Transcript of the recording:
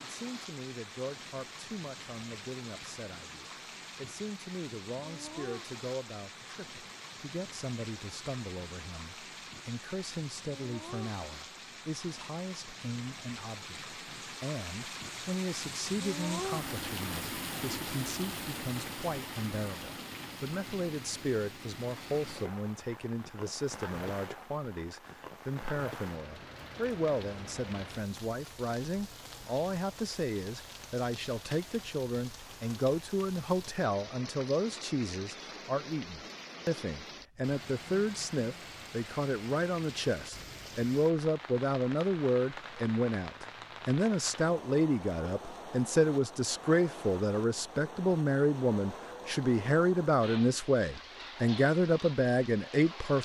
It seemed to me that George harped too much on the getting upset idea. It seemed to me the wrong spirit to go about tripping, to get somebody to stumble over him and curse him steadily for an hour is his highest aim and object. And when he has succeeded in accomplishing it, his conceit becomes quite unbearable. The methylated spirit is more wholesome when taken into the system in large quantities than paraffin oil. Very well then, said my friend's wife, rising. All I have to say is that I shall take the children and go to an hotel until those cheeses are eaten. Sniffing, and at the third sniff they caught it right on the chest, and rose up without another word and went out. And then a stout lady got up and said it was disgraceful that a respectable married woman should be harried about in this way, and gathered up a bag and 8 parcels